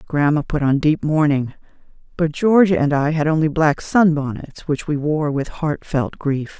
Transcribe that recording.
Grandma put on deep mourning, but Georgia and I had only black sunbonnets, which we wore with heartfelt grief.